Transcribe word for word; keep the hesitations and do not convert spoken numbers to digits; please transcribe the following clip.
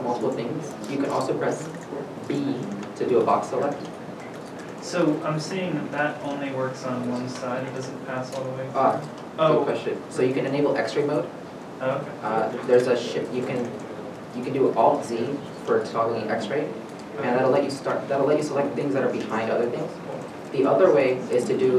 multiple things. You can also press B to do a box select. So I'm seeing that that only works on one side. It doesn't pass all the way. Ah, uh, oh. Good question. So you can enable X-ray mode. Oh, okay. Uh, there's a sh you can you can do Alt Z for toggling X-ray, okay. And that'll let you start. That'll let you select things that are behind other things. The other way is to do